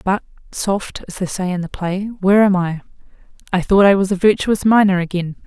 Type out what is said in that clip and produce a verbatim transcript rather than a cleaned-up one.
But, soft, as they say in the play, where am I? I thought I was a virtuous miner again.